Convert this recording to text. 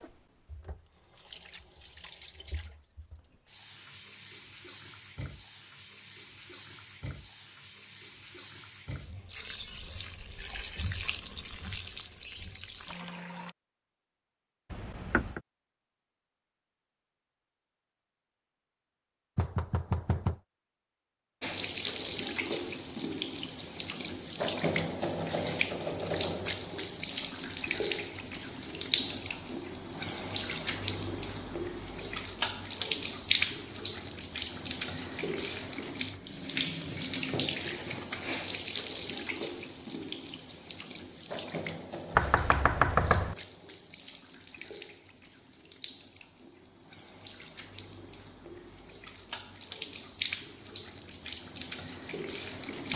(no speech)